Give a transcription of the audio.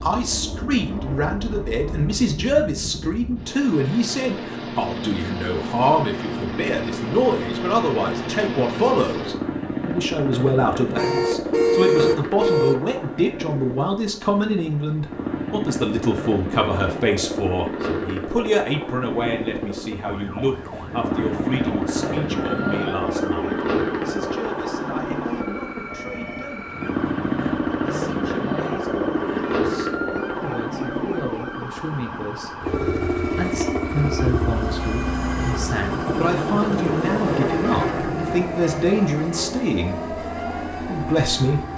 I screamed and ran to the bed, and Mrs. Jervis screamed too, and he said, "I'll do you no harm if you forbear this noise, but otherwise take what follows." I wish I was well out of the house. So it was at the bottom of a wet ditch on the wildest common in England. "What does the little fool cover her face for?" said he. "Pull your apron away and let me see how you look after your freedom of speech about me last night." "Mrs. Jervis," said I am not betrayed. Don't I beseech you, Maze, very low and shrieky voice. "I'll see Sir Thomas Hood and Sam." "But I find you now giving up, and think there's danger in staying. Oh, bless me,